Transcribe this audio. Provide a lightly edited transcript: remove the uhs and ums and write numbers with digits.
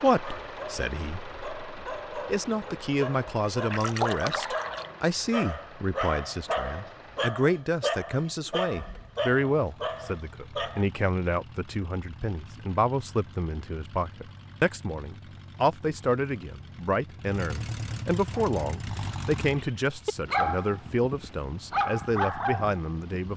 "What?" said he. "Is not the key of my closet among the rest?" "I see," replied Sister Anne. "A great dust that comes this way." "Very well," said the cook, and he counted out the 200 pennies, and Babo slipped them into his pocket. Next morning, off they started again, bright and early, and before long, they came to just such another field of stones as they left behind them the day before.